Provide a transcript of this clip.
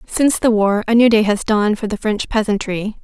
Since the war, a new day has dawned for the French peasantry.